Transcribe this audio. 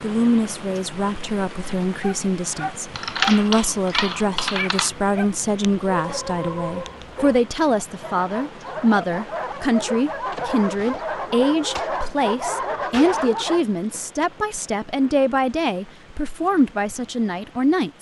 The luminous rays wrapped her up with her increasing distance, and the rustle of her dress over the sprouting sedge and grass died away. For they tell us the father, mother, country, kindred, age, place, and the achievements, step by step and day by day, performed by such a knight or knights.